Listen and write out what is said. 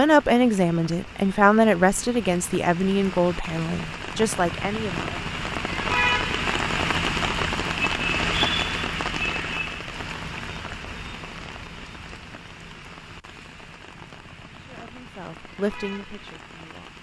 went up and examined it, and found that it rested against the ebony and gold paneling, just like any of them. Himself lifting the picture from the wall.